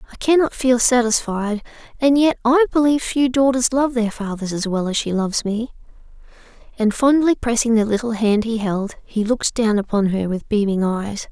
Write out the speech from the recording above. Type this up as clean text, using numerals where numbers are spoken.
I cannot feel satisfied, and yet I believe few daughters love their fathers as well as she loves me." And fondly pressing the little hand he held, he looks down upon her with beaming eyes.